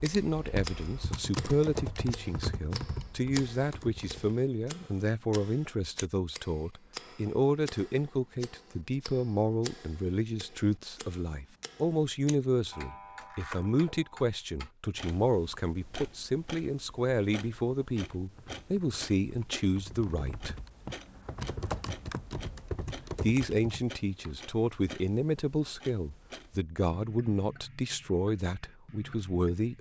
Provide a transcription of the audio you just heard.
Is it not evidence of superlative teaching skill to use that which is familiar and therefore of interest to those taught in order to inculcate the deeper moral and religious truths of life? Almost universally, if a mooted question touching morals can be put simply and squarely before the people, they will see and choose the right. These ancient teachers taught with inimitable skill that God would not destroy that which was worthy